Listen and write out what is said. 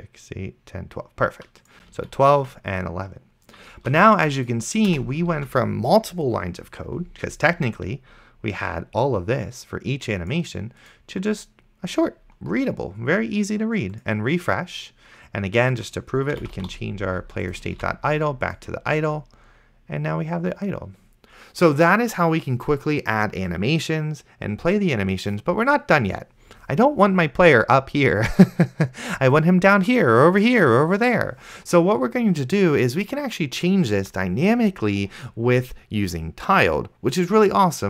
6, 8, 10, 12. Perfect. So 12 and 11. But now, as you can see, we went from multiple lines of code, because technically we had all of this for each animation, to just a short, readable, very easy to read, and refresh. And again, just to prove it, we can change our player state.idle back to the idle, and now we have the idle. So that is how we can quickly add animations and play the animations, but we're not done yet. I don't want my player up here. I want him down here, or over here, or over there. So what we're going to do is we can actually change this dynamically with using tiled, which is really awesome.